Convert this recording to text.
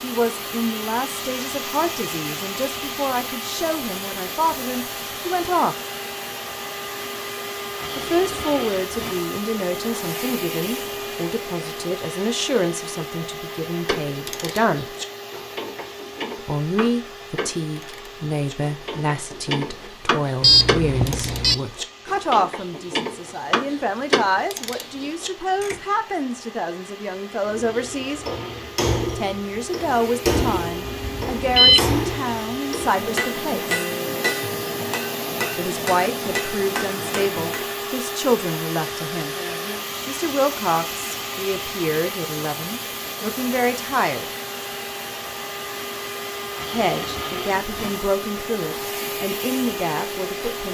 He was in the last stages of heart disease, and just before I could show him what I thought of him, he went off. The first 4 words agree in denoting something given or deposited as an assurance of something to be given, paid, or done. Ennui, fatigue, labour, lassitude, toil, weariness, work. Cut off from decent society and family ties, what do you suppose happens to thousands of young fellows overseas? 10 years ago was the time, a garrison town in Cyprus the place. But his wife had proved unstable, his children were left to him. Mr. Wilcox reappeared at 11, looking very tired. Hedge, the gap had been broken through it, and in the gap were the footprints